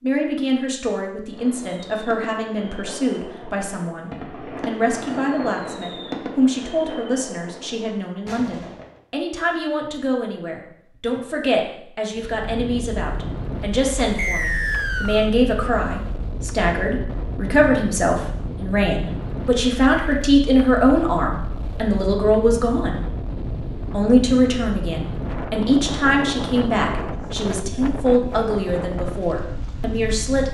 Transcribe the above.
Mary began her story with the incident of her having been pursued by someone and rescued by the blacksmith, whom she told her listeners she had known in London. "Any time you want to go anywhere, don't forget, as you've got enemies about, and just send for me." The man gave a cry, staggered, recovered himself, and ran. But she found her teeth in her own arm, and the little girl was gone, only to return again. And each time she came back, she was tenfold uglier than before, a mere slit